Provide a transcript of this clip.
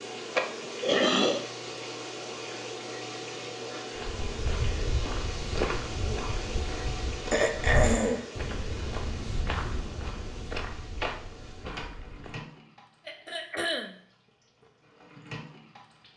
(no speech)